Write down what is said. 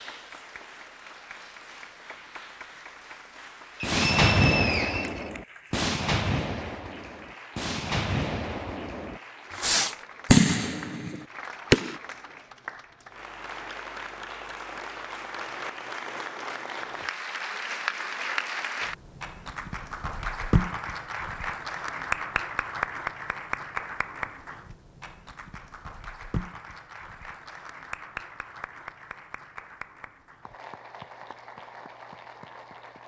(no speech)